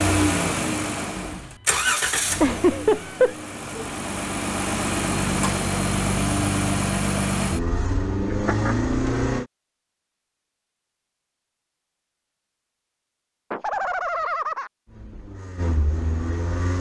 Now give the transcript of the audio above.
(no speech)